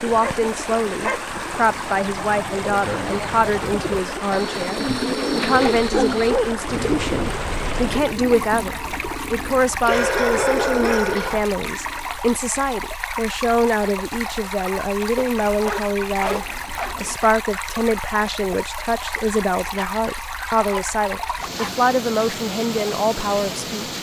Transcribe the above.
He walked in slowly, propped by his wife and daughter, and tottered into his armchair. The convent is a great institution. We can't do without it. It corresponds to an essential need in families, in society. There shone out of each of them a little melancholy ray, a spark of timid passion which touched Isabel to the heart. Father was silent. The flood of emotion hemmed in all power of speech.